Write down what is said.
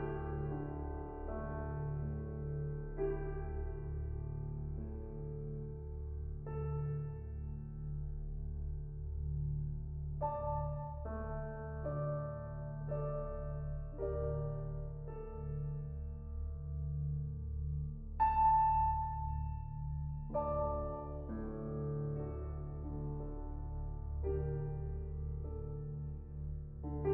(no speech)